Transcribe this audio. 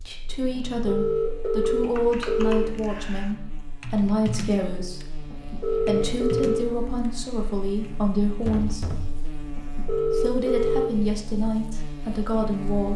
To each other, the two old night watchmen and night scarers, and tooted their weapons sorrowfully on their horns. So did it happen yesternight at the garden wall.